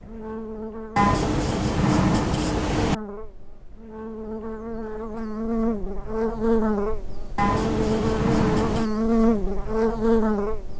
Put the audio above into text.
(no speech)